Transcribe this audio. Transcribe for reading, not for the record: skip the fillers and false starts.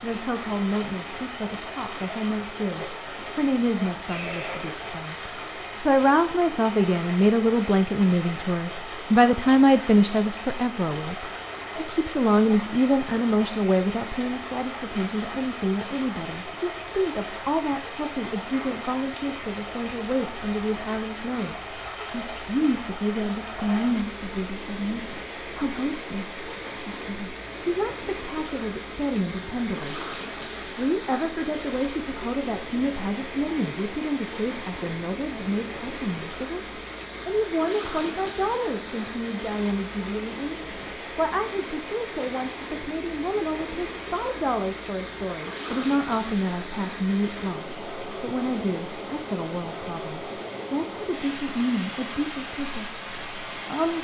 There's so-called maintenance speaks like a top that I know too. Her name is next on the list to be explained. So I roused myself again and made a little blanket removing tour, and by the time I had finished I was forever awake. He keeps along in this even, unemotional way without paying the slightest attention to anything or anybody. Just think of all that healthy, exuberant volunteer service going to waste under the asylum's nose. He's fused with maybe I'm just dying to do this for me. How ghostly. He's not spectacular but steady and dependable. Will you ever forget the way she took hold of that senior pageant committee and whipped it into shape after Mildred had made such a mess of it? And he won the $25, continued Diana jubilantly. Why, I heard Priscilla say once that the Canadian woman only pays $5 for a story. It is not often that I pass a minute's lunch, but when I do, I settle world problems. What could a different meaning, a deeper purpose?